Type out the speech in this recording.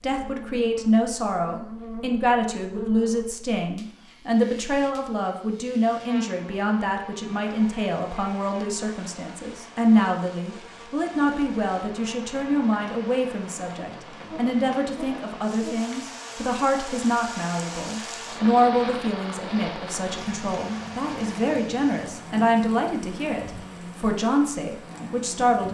Death would create no sorrow, ingratitude would lose its sting, and the betrayal of love would do no injury beyond that which it might entail upon worldly circumstances. And now, Lily, will it not be well that you should turn your mind away from the subject, and endeavor to think of other things? For the heart is not malleable, nor will the feelings admit of such control. That is very generous, and I am delighted to hear it, for John's sake, which startled